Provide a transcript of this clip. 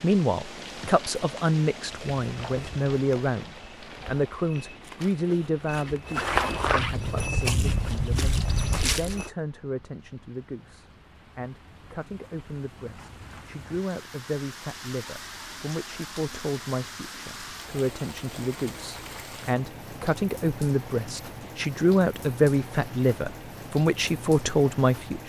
Meanwhile, cups of unmixed wine went merrily around, and the crones greedily devoured the goose which one had but so lately lamented. She then turned her attention to the goose, and, cutting open the breast, she drew out a very fat liver, from which she foretold my future. Her attention to the goose, and, cutting open the breast, she drew out a very fat liver, from which she foretold my future.